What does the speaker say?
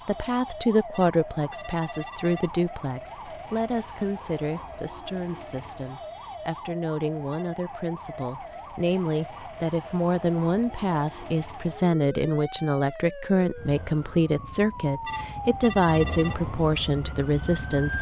The path to the quadruplex passes through the duplex. Let us consider the Stern system, after noting one other principle, namely, that if more than one path is presented in which an electric current may complete its circuit, it divides in proportion to the resistance